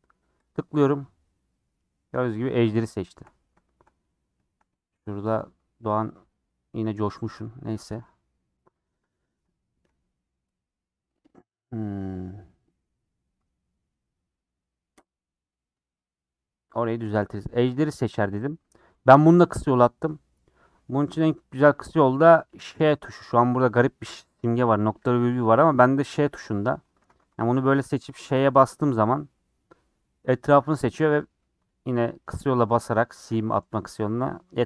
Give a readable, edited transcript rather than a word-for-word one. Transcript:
Tıklıyorum. Gördüğünüz gibi ejderi seçti. Şurada Doğan yine coşmuşsun. Neyse. Orayı düzeltiriz. Ejderi seçer dedim. Ben bununla kısa yol attım. Bunun için en güzel kısa yolda Ş tuşu. Şu an burada garip bir simge var. Nokta virgül var ama bende Ş tuşunda. Yani bunu böyle seçip Ş'ye bastığım zaman etrafını seçiyor ve yine kısa yola basarak sim atma kısa yoluna